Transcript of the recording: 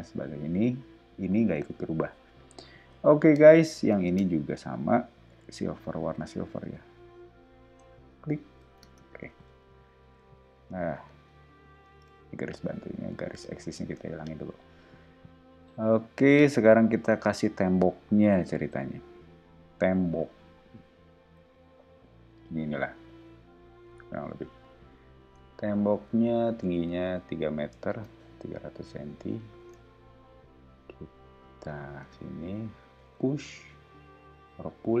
sebagai ini nggak ikut berubah. Oke guys, yang ini juga sama, silver, warna silver ya. Klik. Oke. Nah, ini garis bantunya, garis eksisnya kita hilangin dulu. Oke, sekarang kita kasih temboknya ceritanya. Tembok. Inilah. Kurang lebih. Temboknya tingginya 3 meter, 300 cm. Kita sini push, or pull.